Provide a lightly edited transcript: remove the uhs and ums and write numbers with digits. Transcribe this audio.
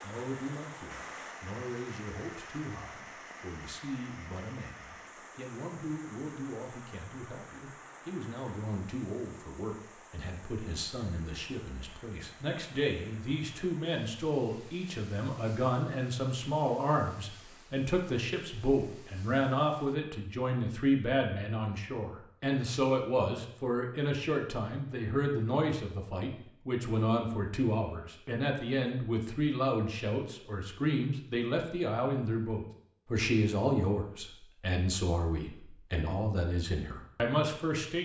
Oh, do not fear, nor raise your hopes too high, for you see but a man, yet one who will do all he can to help you. He was now grown too old for work, and had put his son in the ship in his place. Next day these two men stole each of them a gun and some small arms, and took the ship's boat, and ran off with it to join the three bad men on shore. And so it was, for in a short time they heard the noise of the fight, which went on for 2 hours, and at the end, with 3 loud shouts or screams, they left the isle in their boats. For she is all yours, and so are we, and all that is in her. I must first state